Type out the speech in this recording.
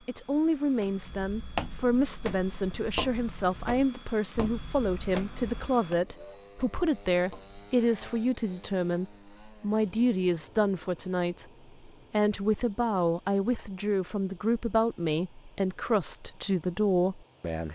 It only remains, then, for Mr. Benson to assure himself I am the person who followed him to the closet. Who put it there, it is for you to determine. My duty is done for to night." And with a bow I withdrew from the group about me, and crossed to the door.